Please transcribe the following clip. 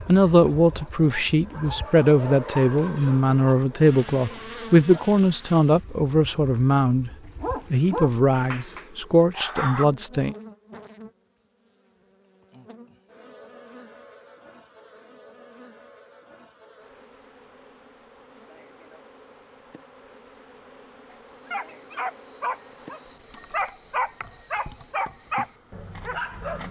Another waterproof sheet was spread over that table in the manner of a tablecloth, with the corners turned up over a sort of mound, a heap of rags, scorched and blood-stained.